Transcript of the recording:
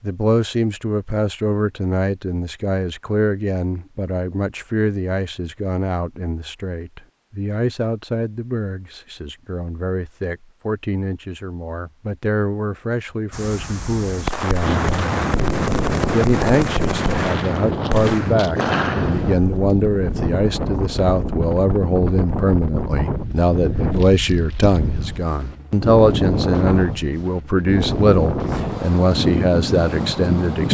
The blow seems to have passed over tonight and the sky is clear again, but I much fear the ice has gone out in the strait. The ice outside the bergs has grown very thick, 14 inches or more, but there were freshly frozen pools beyond. Getting anxious to have the hut party back and begin to wonder if the ice to the south will ever hold in permanently, now that the glacier tongue is gone. Intelligence and energy will produce little unless he has that extended